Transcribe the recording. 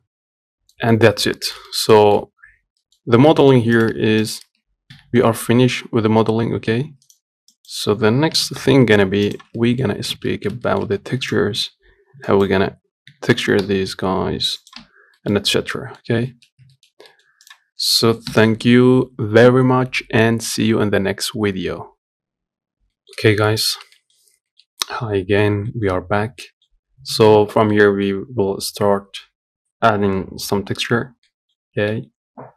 And that's it. So the modeling here is, we are finished with the modeling. Okay, so the next thing gonna be, we're gonna speak about the textures, how we're gonna texture these guys, and etc. Okay, so thank you very much and see you in the next video. Okay guys, hi again, we are back. So from here we will start adding some texture. Okay,